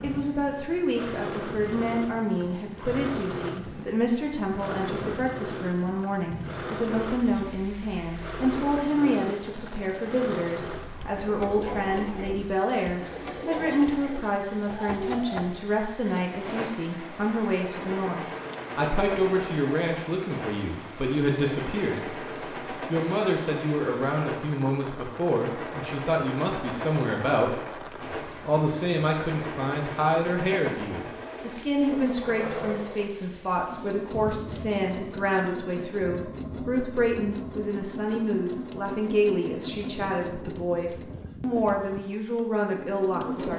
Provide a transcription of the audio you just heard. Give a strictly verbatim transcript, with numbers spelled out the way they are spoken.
It was about three weeks after Ferdinand Armine had quitted Ducie that Mister Temple entered the breakfast room one morning with an open note in his hand and told Henrietta to prepare for visitors, as her old friend, Lady Belair, had written to apprise him of her intention to rest the night at Ducie on her way to the north. I piped over to your ranch looking for you, but you had disappeared. Your mother said you were around a few moments before, and she thought you must be somewhere about. All the same, I couldn't find hide or hair of you. The skin had been scraped from his face in spots where the coarse sand had ground its way through. Ruth Brayton was in a sunny mood, laughing gaily as she chatted with the boys. More than the usual run of ill luck with our